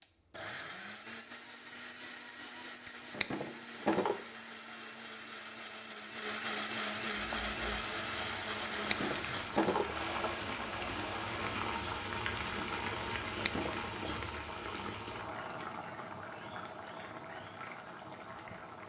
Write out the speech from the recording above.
(no speech)